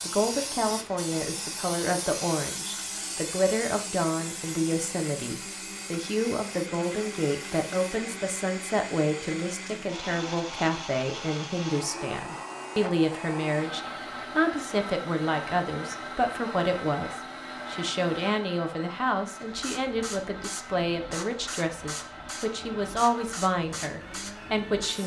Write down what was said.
The gold of California is the color of the orange, the glitter of dawn in the Yosemite, the hue of the Golden Gate that opens the sunset way to mystic and terrible Cathay in Hindustan. She lived her marriage, not as if it were like others, but for what it was. She showed Annie over the house, and she ended with a display of the rich dresses which he was always buying her, and which she